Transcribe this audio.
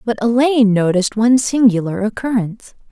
but Elaine noticed one singular occurrence.